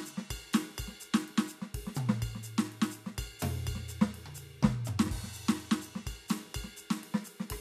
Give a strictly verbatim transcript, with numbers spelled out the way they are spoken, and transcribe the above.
(no speech)